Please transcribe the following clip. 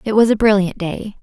It was a brilliant day.